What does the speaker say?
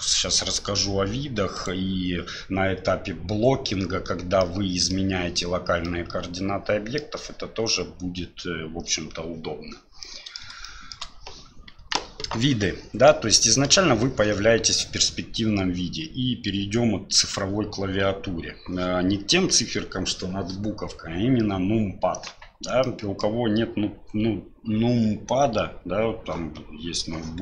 Сейчас расскажу о видах. И на этапе блокинга, когда вы изменяете локальные координаты объектов, это тоже будет, в общем-то, удобно. Виды, да, то есть изначально вы появляетесь в перспективном виде. И перейдем к цифровой клавиатуре. Не к тем циферкам, что над буковкой, а именно numpad. Да, у кого нет нумпада, да, там есть ноутбук.